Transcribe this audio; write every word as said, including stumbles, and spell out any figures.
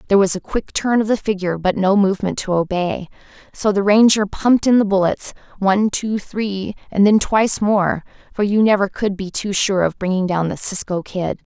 There was a quick turn of the figure, but no movement to obey. So the ranger pumped in the bullets, one, two, three, and then twice more, for you never could be too sure of bringing down the Cisco Kid.